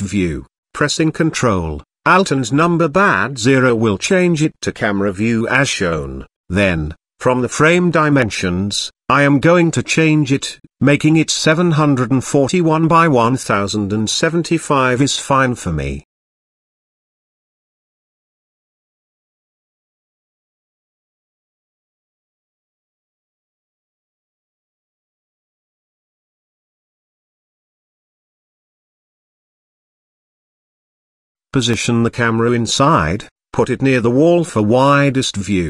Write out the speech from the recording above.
view, pressing Ctrl, Alt and number pad 0 will change it to camera view as shown. Then, from the frame dimensions, I am going to change it, making it 741 by 1075 is fine for me. Position the camera inside, put it near the wall for widest view.